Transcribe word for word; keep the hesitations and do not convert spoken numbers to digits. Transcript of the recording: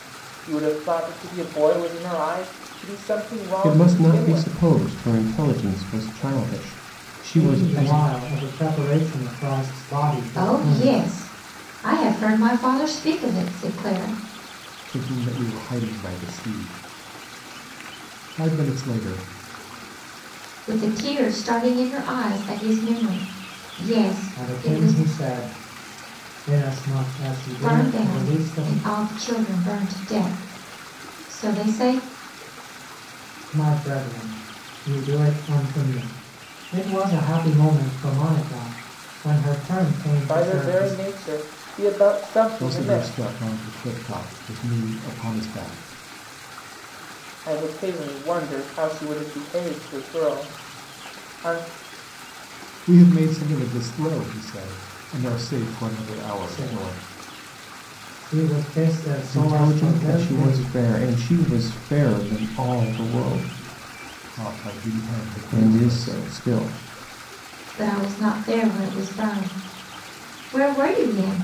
You would have thought that to be a boy was in her eyes to be something wrong. It must not be supposed her intelligence was childish. She was a while of the preparation of Christ's body. Oh, yes. I have heard my father speak of it, said Clara. Thinking that we were hiding by the sea. Five minutes later. With the tears starting in her eyes at his memory. Yes. And the things he said, inasmuch as he burned down, and all the children burned to death. So they say, my brethren, you do it unto me. It was a happy moment for Monica when her turn came by to their very nature, be about something in there. Struck on the cliff top, his knee upon his back. I have occasionally wondered how she would have behaved to a girl. Um, we have made some images slow, he said, and are safe for another hour or more. She was just as so intelligent that she was fair, and she was fairer than all the world. And is so still. But I was not there when it was burned. Where were you then?